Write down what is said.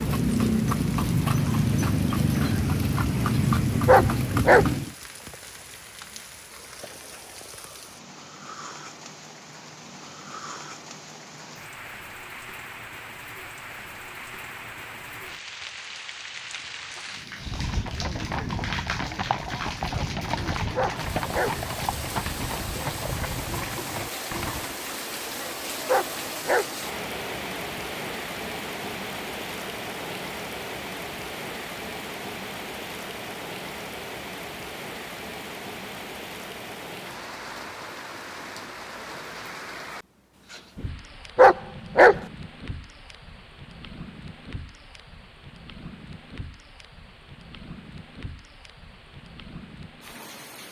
(no speech)